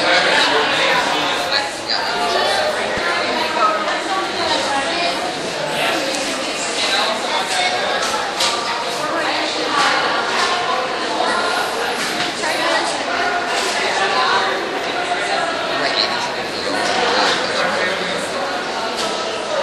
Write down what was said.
(no speech)